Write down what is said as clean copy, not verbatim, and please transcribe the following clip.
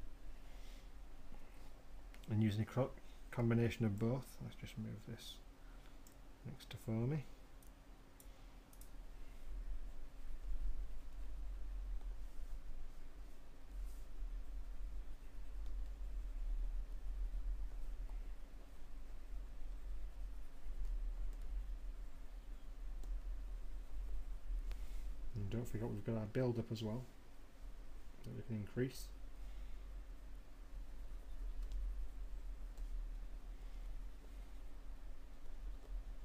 and using a combination of both. Let's just move this next to foamy. And don't forget we've got our build up as well that we can increase.